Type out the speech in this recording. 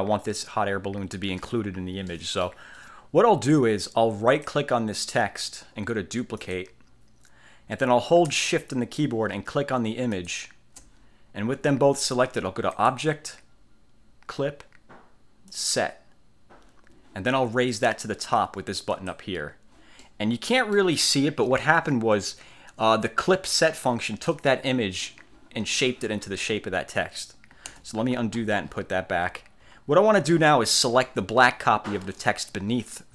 I want this hot air balloon to be included in the image. So what I'll do is I'll right click on this text and go to duplicate, and then I'll hold shift on the keyboard and click on the image, and with them both selected I'll go to object, clip, set, and then I'll raise that to the top with this button up here. And you can't really see it, but what happened was the clip set function took that image and shaped it into the shape of that text. So let me undo that and put that back. What I want to do now is select the black copy of the text beneath